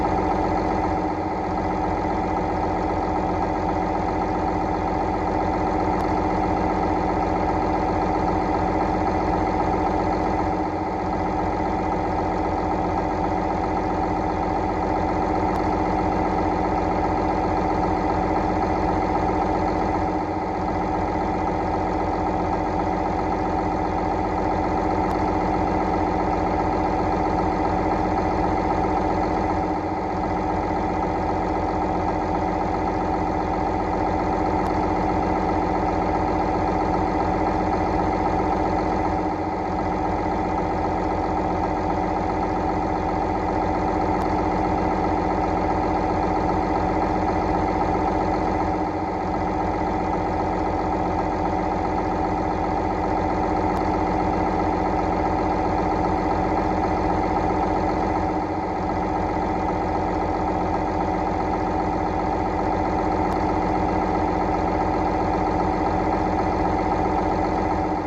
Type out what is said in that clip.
(no speech)